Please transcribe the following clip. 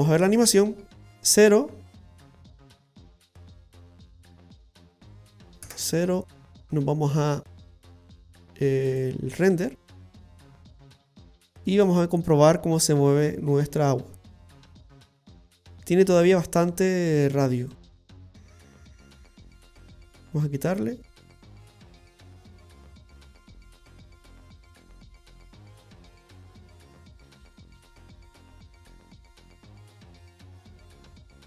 Vamos a ver la animación. 0, 0. Nos vamos a el render. Y vamos a comprobar cómo se mueve nuestra agua. Tiene todavía bastante radio. Vamos a quitarle.